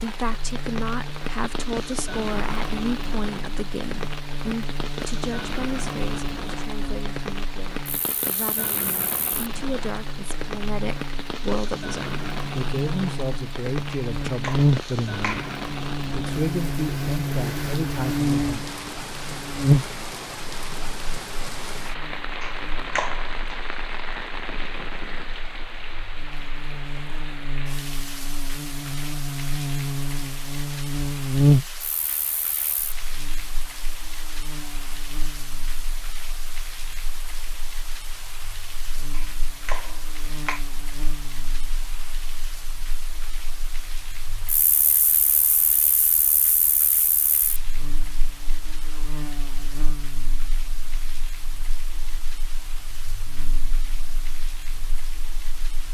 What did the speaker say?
In fact, he could not have told the score at any point of the game, and to judge by his face, it was translated from the game, or rather into a dark and splenetic world of his own. They gave themselves a great deal of trouble in fitting them. The twig and feet went back every time they went.